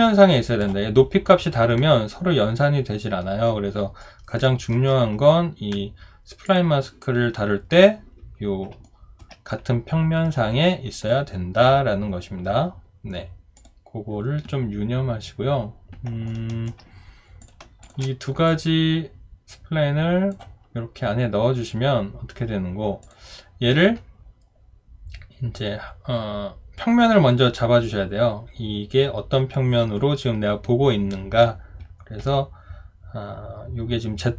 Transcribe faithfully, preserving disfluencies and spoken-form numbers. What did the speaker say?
현상에 있어야 된다. 높이 값이 다르면 서로 연산이 되질 않아요. 그래서 가장 중요한 건 이 스플라인 마스크를 다룰 때 요 같은 평면상에 있어야 된다라는 것입니다. 네, 그거를 좀 유념하시고요. 음, 이 두 가지 스플라인을 이렇게 안에 넣어 주시면 어떻게 되는 거, 얘를 이제 어, 평면을 먼저 잡아 주셔야 돼요. 이게 어떤 평면으로 지금 내가 보고 있는가. 그래서 아, 요게 지금 Z